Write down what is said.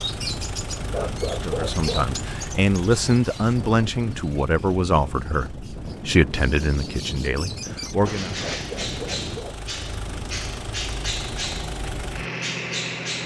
After her sometimes, Anne listened unblenching to whatever was offered her. She attended in the kitchen daily, organized.